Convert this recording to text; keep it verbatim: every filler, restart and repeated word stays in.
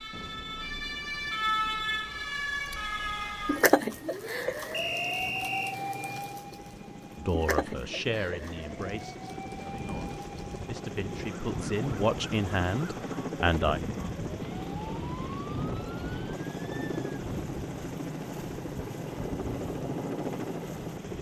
Door of her share in the embrace. Mister Bintry puts in, watch in hand, and I.